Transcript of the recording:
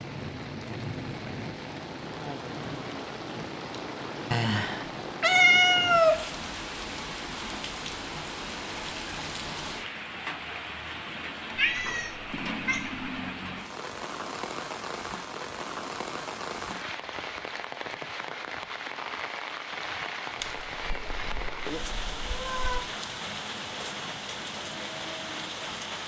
(no speech)